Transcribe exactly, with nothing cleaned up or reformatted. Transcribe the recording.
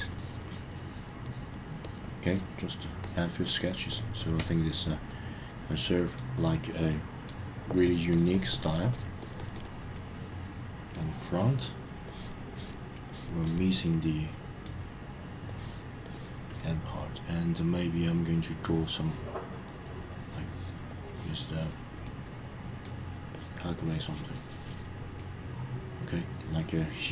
Okay, just a few sketches. So I think this uh, can serve like a really unique style. And front, we're missing the head part, and maybe I'm going to draw some, like, just uh, calculate something. Okay, like a